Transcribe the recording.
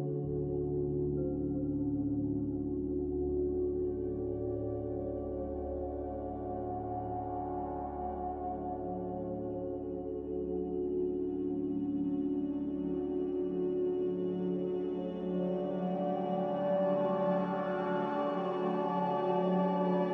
(no speech)